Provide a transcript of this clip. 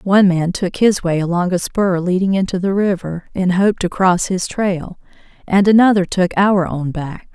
One man took his way along a spur leading into the river in hope to cross his trail, and another took our own back.